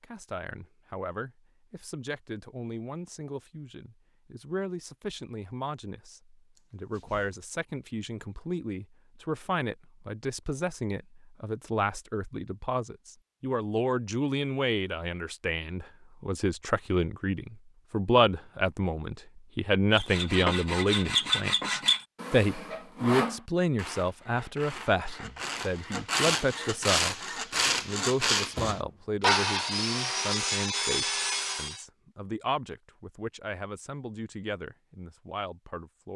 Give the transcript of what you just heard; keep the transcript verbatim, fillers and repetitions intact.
Cast iron, however, if subjected to only one single fusion, is rarely sufficiently homogeneous, and it requires a second fusion completely to refine it by dispossessing it of its last earthly deposits. "You are Lord Julian Wade, I understand," was his truculent greeting. For blood, at the moment, he had nothing beyond a malignant glance. "Faith, you explain yourself after a fashion," said he. Blood fetched a sigh, and the ghost of a smile played over his lean, sun-tanned face. "Of the object with which I have assembled you together in this wild part of Florida.